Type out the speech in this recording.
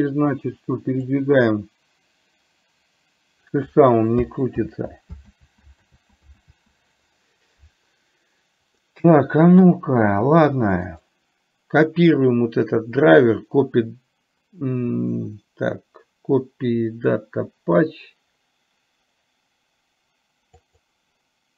Значит, что передвигаем США, он не крутится. Так, а ну-ка, ладно. Копируем вот этот драйвер, copy data patch.